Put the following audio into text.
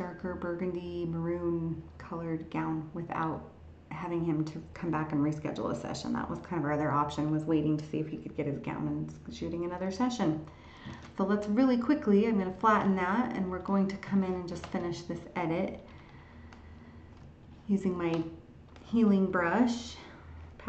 darker burgundy maroon colored gown without having him to come back and reschedule a session. That was kind of our other option, was waiting to see if he could get his gown and shooting another session. So let's really quickly, I'm going to flatten that, and we're going to come in and just finish this edit using my healing brush.